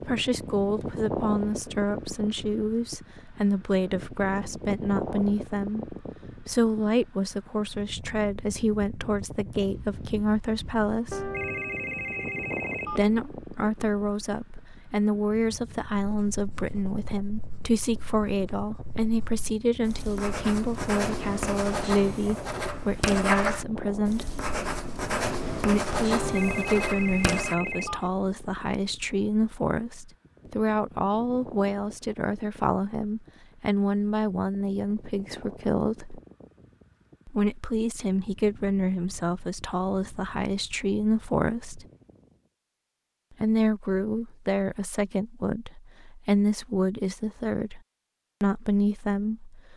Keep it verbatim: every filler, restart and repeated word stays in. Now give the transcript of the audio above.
Precious gold was upon the stirrups and shoes, and the blade of grass bent not beneath them. So light was the courser's tread as he went towards the gate of King Arthur's palace. Then Arthur rose up, and the warriors of the islands of Britain with him, to seek for Adol, and they proceeded until they came before the castle of Levi, where Adol was imprisoned. When it pleased him, he could render himself as tall as the highest tree in the forest. Throughout all Wales did Arthur follow him, and one by one the young pigs were killed. When it pleased him, he could render himself as tall as the highest tree in the forest. And there grew there a second wood, and this wood is the third, not beneath them.